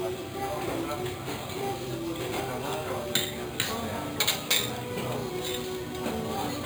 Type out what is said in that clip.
(no speech)